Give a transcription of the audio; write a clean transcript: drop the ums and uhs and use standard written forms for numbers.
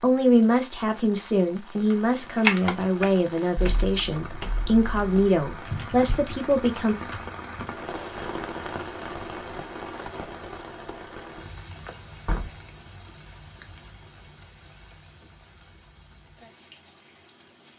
Only we must have him soon, and he must come here by way of another station, incognito, lest the people become...